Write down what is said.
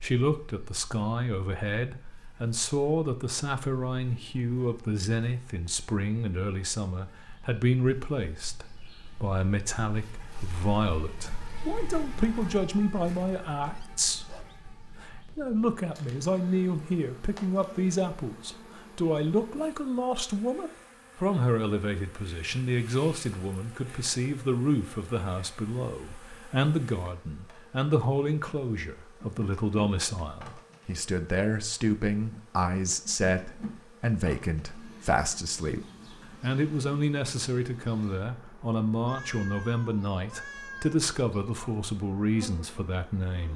She looked at the sky overhead and saw that the sapphirine hue of the zenith in spring and early summer had been replaced by a metallic violet. Why don't people judge me by my acts? Now look at me as I kneel here picking up these apples. Do I look like a lost woman? From her elevated position, the exhausted woman could perceive the roof of the house below, and the garden, and the whole enclosure of the little domicile. He stood there, stooping, eyes set and vacant, fast asleep. And it was only necessary to come there on a March or November night to discover the forcible reasons for that name.